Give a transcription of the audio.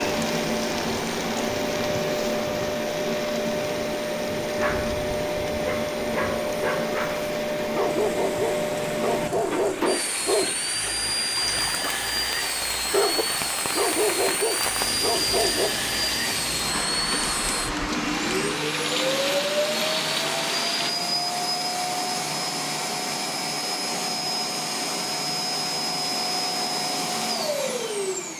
(no speech)